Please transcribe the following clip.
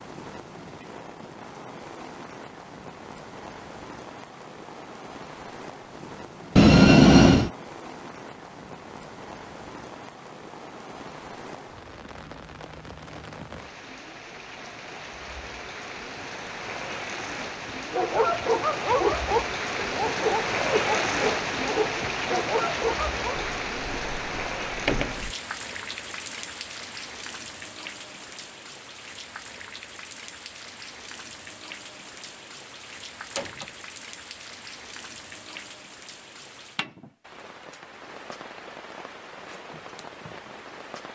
(no speech)